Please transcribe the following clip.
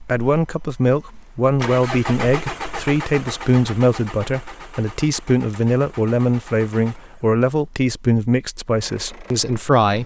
Add 1 cup of milk, 1 well-beaten egg, 3 tablespoons of melted butter, and a teaspoon of vanilla or lemon flavoring, or a level teaspoon of mixed spices. And fry